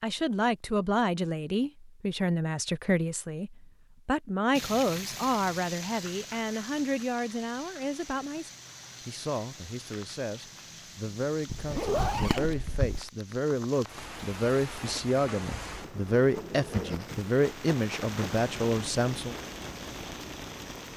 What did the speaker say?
"I should like to oblige, lady," returned the master courteously, "but my clothes are rather heavy, and 100 yards an hour is about my..." He saw, the history says, the very countenance, the very face, the very look, the very physiognomy, the very effigy, the very image of the bachelor Samson.